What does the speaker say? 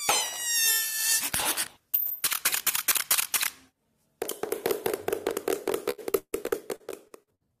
(no speech)